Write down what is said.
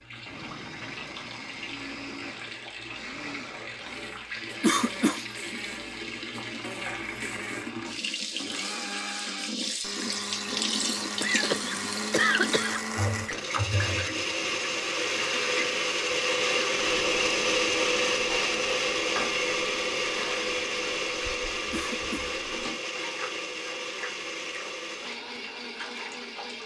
(no speech)